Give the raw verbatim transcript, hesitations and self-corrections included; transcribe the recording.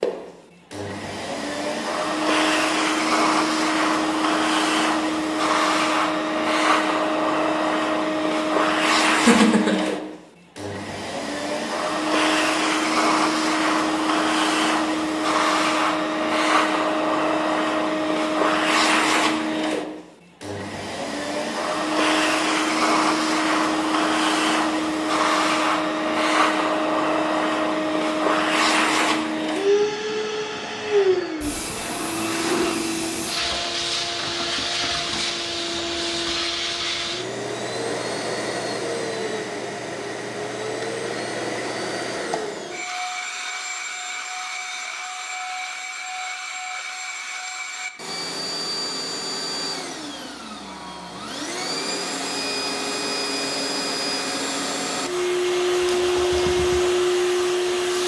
(no speech)